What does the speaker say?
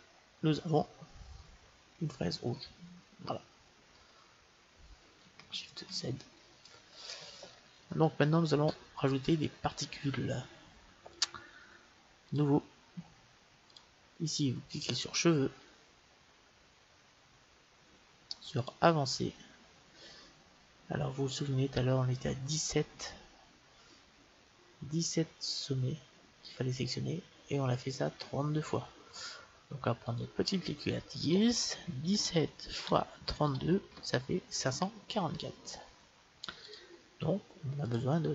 nous avons une fraise rouge. Voilà. Shift Z. Donc maintenant nous allons rajouter des particules. Nouveau. Ici vous cliquez sur cheveux, sur avancé. Alors vous vous souvenez, tout à l'heure on était à 17 sommets qu'il fallait sélectionner et on a fait ça 32 fois. Donc on va prendre notre petite calculatrice, 17 fois 32 ça fait 544. Donc on a besoin de